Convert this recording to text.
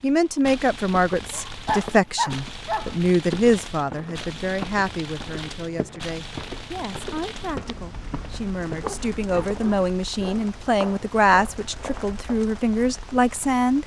He meant to make up for Margaret's defection, but knew that his father had been very happy with her until yesterday. "Yes, I'm practical," she murmured, stooping over the mowing machine and playing with the grass which trickled through her fingers like sand.